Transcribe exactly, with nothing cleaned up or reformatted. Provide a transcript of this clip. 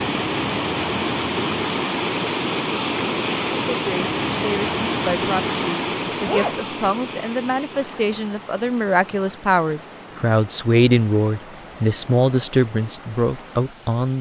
Grace which they received by prophecy, the gift of tongues, and the manifestation of other miraculous powers. Crowds swayed and roared, and a small disturbance broke out on